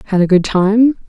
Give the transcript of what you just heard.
had a good time.